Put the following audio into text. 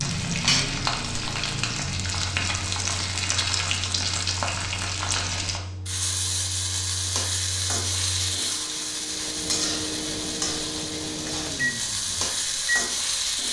(no speech)